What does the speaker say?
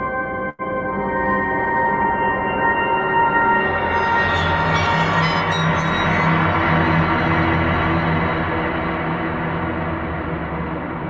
(no speech)